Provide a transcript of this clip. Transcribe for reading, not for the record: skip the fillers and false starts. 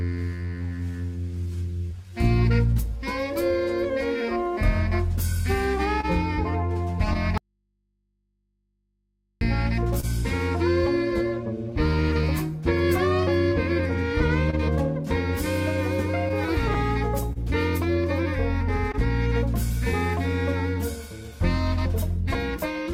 (no speech)